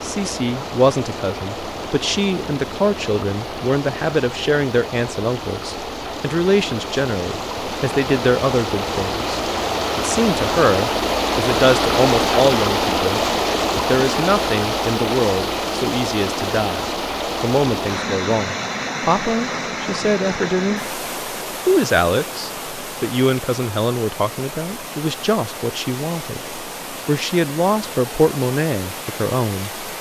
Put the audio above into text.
Cece wasn't a cousin, but she and the Carr children were in the habit of sharing their aunts and uncles, and relations generally, as they did their other good things. It seemed to her, as it does to almost all young people, that there is nothing in the world so easy as to die, the moment things go wrong. "Papa," she said after dinner, "who is Alex that you and Cousin Helen were talking about?" It was just what she wanted, for she had lost her porte-monnaie like her own,